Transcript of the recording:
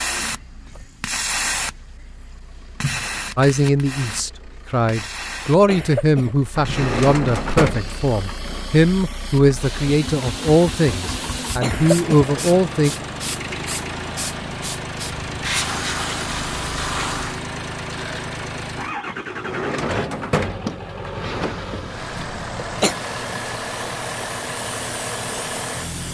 Rising in the east, cried, "Glory to him who fashioned yonder perfect form, him who is the creator of all things, and who over all things..."